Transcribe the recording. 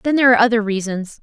then there are other reasons.